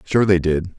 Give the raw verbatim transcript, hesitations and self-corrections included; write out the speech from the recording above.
Sure they did.